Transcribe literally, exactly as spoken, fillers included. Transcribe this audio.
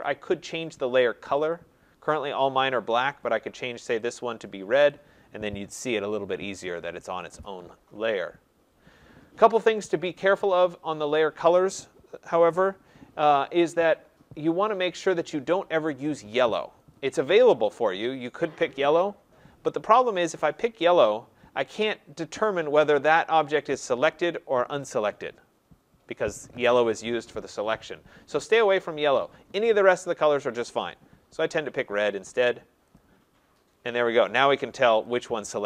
I could change the layer color. Currently all mine are black, but I could change, say, this one to be red, and then you'd see it a little bit easier that it's on its own layer. A couple things to be careful of on the layer colors, however, uh, is that you want to make sure that you don't ever use yellow. It's available for you. You could pick yellow, but the problem is if I pick yellow, I can't determine whether that object is selected or unselected, because yellow is used for the selection. So stay away from yellow. Any of the rest of the colors are just fine. So I tend to pick red instead. And there we go. Now we can tell which one's selected.